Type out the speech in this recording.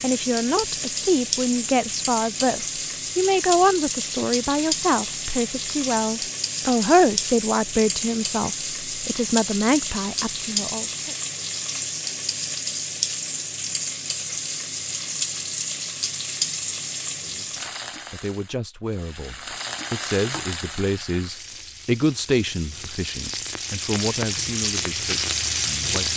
and if you are not asleep when you get as far as this, you may go on with the story by yourself perfectly well." "Oh ho," said Whitebird to himself, "it is Mother Magpie up to her old trick." But they were just wearable. It says the place is a good station for fishing, and from what I have seen of the district, I'm quite